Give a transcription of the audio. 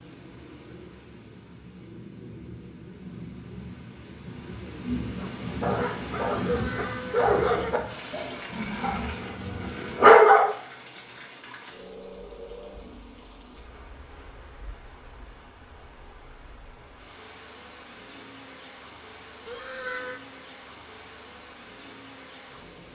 (no speech)